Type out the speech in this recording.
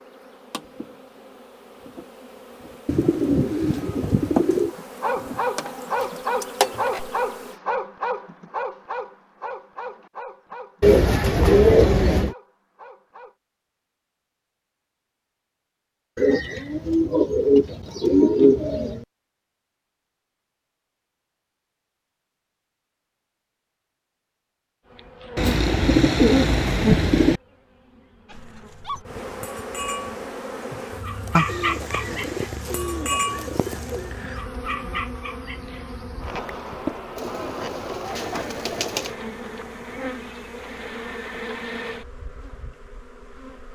(no speech)